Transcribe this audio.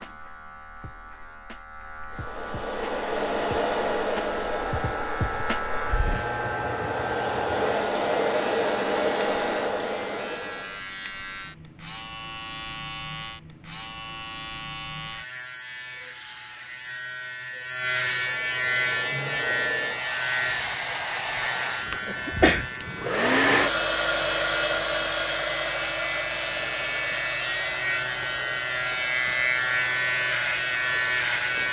(no speech)